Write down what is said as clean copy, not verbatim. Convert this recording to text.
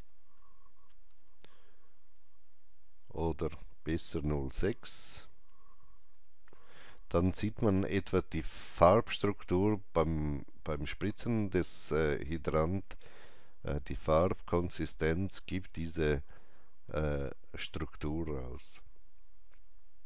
oder besser 06. Dann sieht man etwa die Farbstruktur beim Spritzen des Hydrant. Die Farbkonsistenz gibt diese Struktur aus.